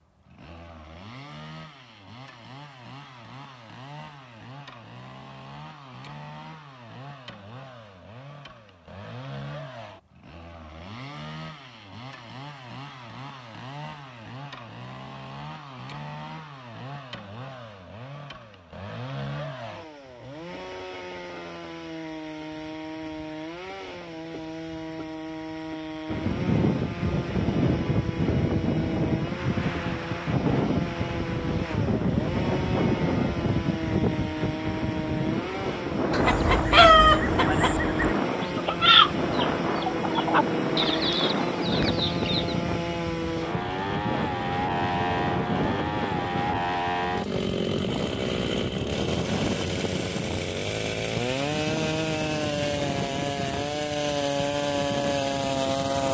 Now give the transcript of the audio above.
(no speech)